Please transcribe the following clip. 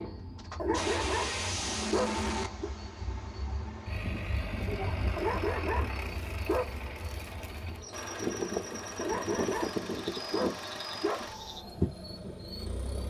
(no speech)